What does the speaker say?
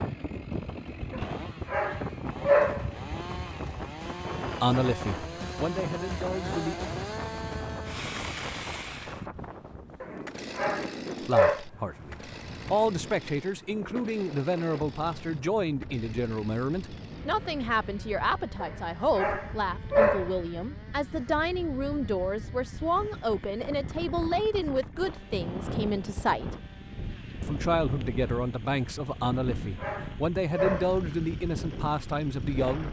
Anna Leffy. When they had indulged in the laughed heartily. All the spectators, including the venerable pastor, joined in the general merriment. Nothing happened to your appetites, I hope, laughed Uncle William, as the dining room doors were swung open and a table laden with good things came into sight. From childhood together on the banks of Anna Liffey, when they had indulged in the innocent pastimes of the young,